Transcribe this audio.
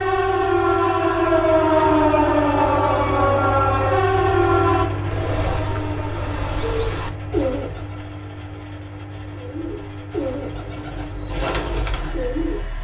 (no speech)